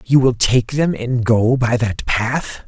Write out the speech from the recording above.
You will take them and go by that path?